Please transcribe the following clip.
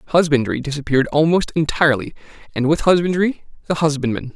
Husbandry disappeared almost entirely, and with husbandry, the husbandman.